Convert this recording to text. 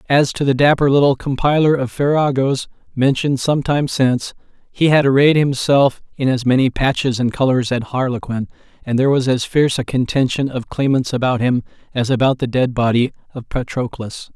As to the dapper little compiler of farragos, mentioned some time since, he had arrayed himself in as many patches and colors as Harlequin, and there was as fierce a contention of claimants about him as about the dead body of Patroclus.